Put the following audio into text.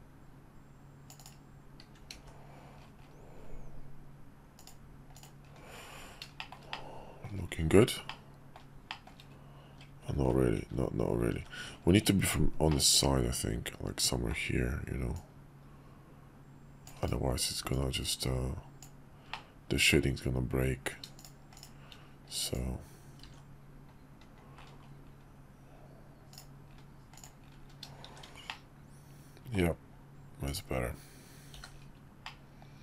Looking good. Not really, not really. We need to be from on the side, I think, like somewhere here, you know. Otherwise it's gonna just the shading's gonna break. So yeah, that's better.